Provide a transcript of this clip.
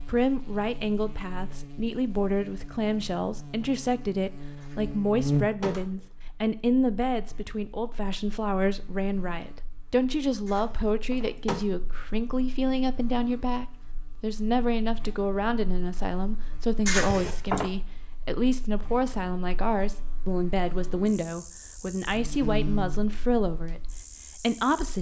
Prim right-angled paths, neatly bordered with clamshells, intersected it like moist red ribbons, and in the beds between old-fashioned flowers ran riot. Don't you just love poetry that gives you a crinkly feeling up and down your back? There's never enough to go around in an asylum, so things are always skimpy. At least in a poor asylum like ours. In bed was the window, with an icy white muslin frill over it, and opposite